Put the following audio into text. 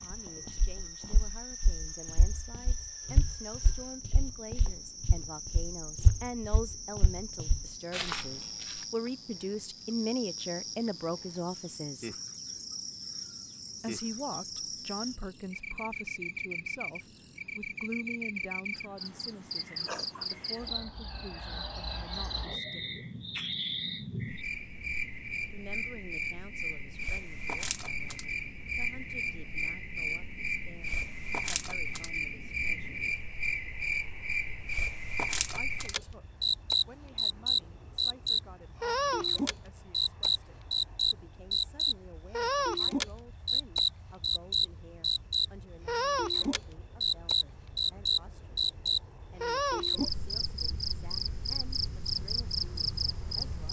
On the exchange, there were hurricanes and landslides, and snowstorms and glaciers and volcanoes, and those elemental disturbances were reproduced in miniature in the brokers' offices. As he walked, John Perkins prophesied to himself, with gloomy and downtrodden cynicism, the foregone conclusion of the monotonous day. Remembering the counsel of his friend the dwarf, however, the hunter did not go up the stairs, but hurried home with his treasure. I say, Took, when we had money, Cypher got it hot and heavy, as he expressed it. Who became suddenly aware of a high-rolled fringe of golden hair under an canopy of velvet and ostrich hair, an imitation of sealskin, sack, and a string of beads, as well